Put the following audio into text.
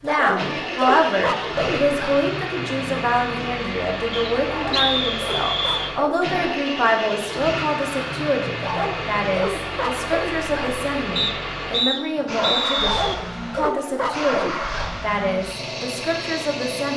Now, however, it is believed that the Jews of Alexandria did the work entirely themselves. Although their Greek Bible is still called the Septuagint, that is, the scriptures of the Septuagint, in memory of the old tradition, called the Septuagint, that is, the scriptures of the Septuagint.